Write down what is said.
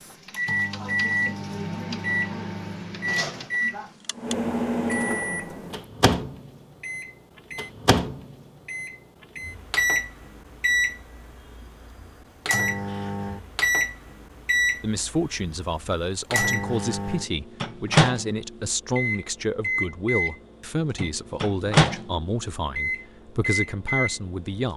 The misfortunes of our fellows often causes pity, which has in it a strong mixture of goodwill. Infirmities of old age are mortifying, because a comparison with the young